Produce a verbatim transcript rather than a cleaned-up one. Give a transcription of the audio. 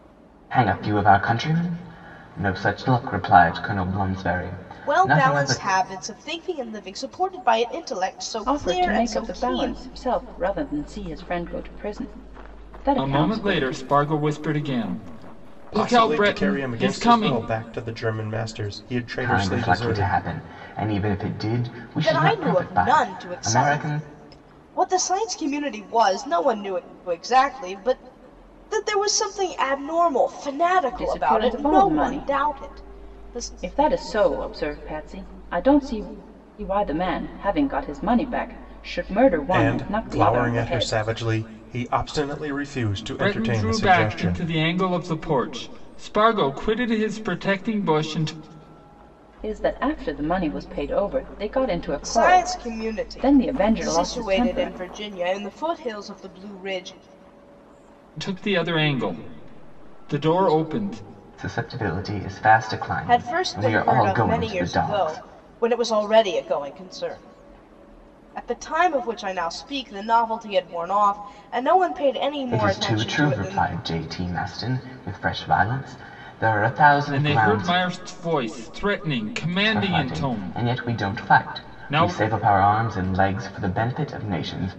Hang a few of our countrymen? No such luck, replied Colonel Blomsberry. Well-balanced a... habits of thinking and living supported by an intellect so Offered clear to make and so up the keen. Balance himself rather than see his friend go to prison. That a moment later, Spargo whispered again. Look out, Breton, he's coming. Back to the German masters. He had traitorously deserted. Time is likely to happen, and even if it did, we should not profit by it. None to excel. American... What the science community was, no one knew it exactly, but that there was something abnormal, fanatical about it, no one doubted. This... If that is so, observed Patsy, I don't see why the man, having got his money back, should murder one and, knock the other on the head. And, glowering at her savagely, he obstinately refused to Breton entertain the suggestion. Breton drew back into the angle of the porch. Spargo quitted his protecting bush and... is that after the money was paid over, they got into a quarrel. Science community. Then the Avenger lost his temper. Situated in Virginia, in the foothills of the Blue Ridge. Took the other angle. The door opened. Susceptibility is fast declining. Had first been heard of many years ago, when it was already a going concern. At the time of which I now speak, the novelty had worn off, and no one paid any more attention to it. It is too true, replied J T Maston, with fresh violence. There are a thousand And they heard Meyer's voice, threatening, commanding in tone. And yet we don't fight. Now we save up our arms and legs for the benefit of nations